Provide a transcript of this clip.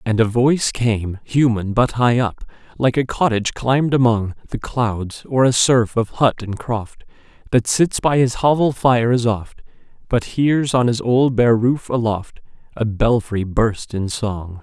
And a voice came, human but high up, like a cottage climbed among the clouds, or a serf of hut and croft, that sits by his hovel fire as oft, but hears on his old bare roof aloft a belfry burst in song.